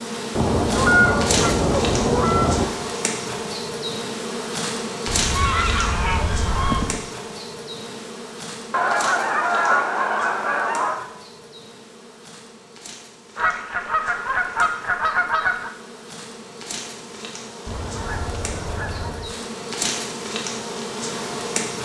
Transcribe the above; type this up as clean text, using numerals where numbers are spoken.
(no speech)